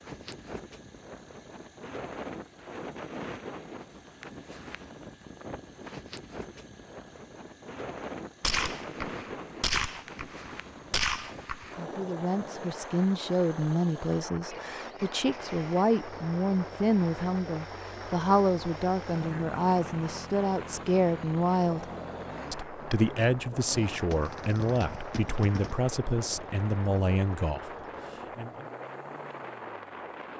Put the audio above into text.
And through the rents her skin showed in many places. Her cheeks were white and worn thin with hunger. The hollows were dark under her eyes, and they stood out scared and wild. To the edge of the seashore and left between the precipice and the Malayan Gulf.